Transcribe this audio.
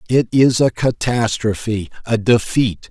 It is a catastrophe, a defeat,